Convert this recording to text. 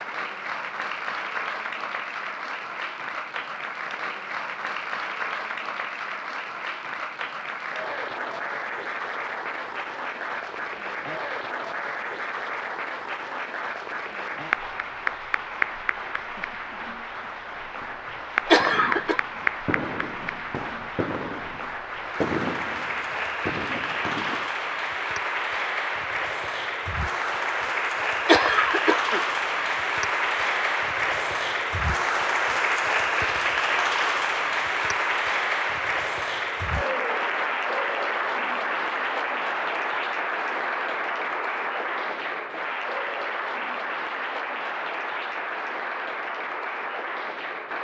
(no speech)